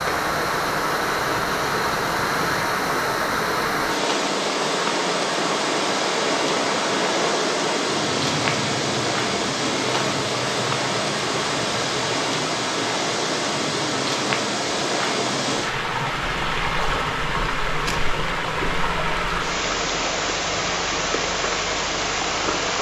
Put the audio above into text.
(no speech)